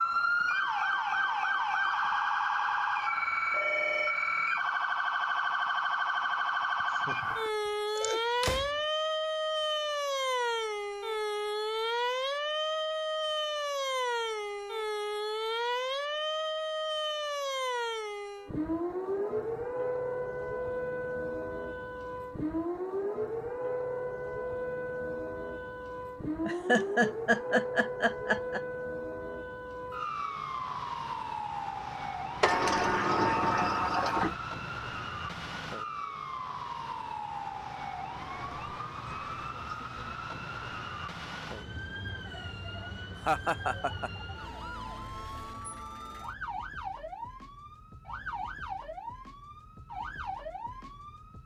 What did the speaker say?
(no speech)